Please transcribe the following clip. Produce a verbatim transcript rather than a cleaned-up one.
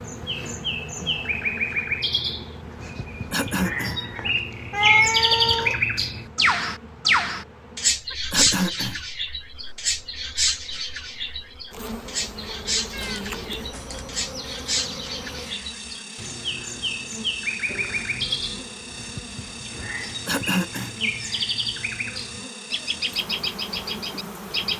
(no speech)